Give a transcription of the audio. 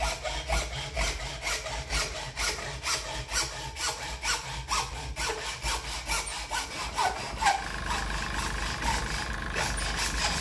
(no speech)